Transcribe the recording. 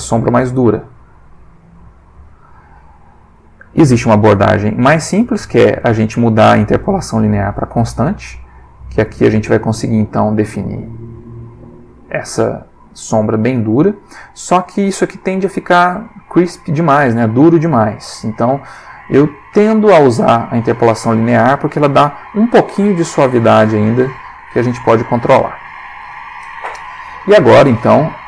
sombra mais dura. Existe uma abordagem mais simples, que é a gente mudar a interpolação linear para constante, que aqui a gente vai conseguir então definir essa sombra bem dura, só que isso aqui tende a ficar crisp demais, né? Duro demais. Então eu tendo a usar a interpolação linear porque ela dá um pouquinho de suavidade ainda que a gente pode controlar. E agora então